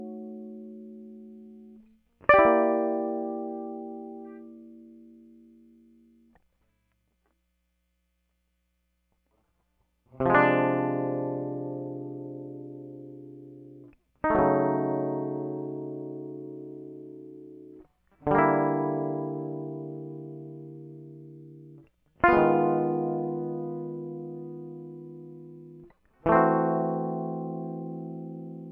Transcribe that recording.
(no speech)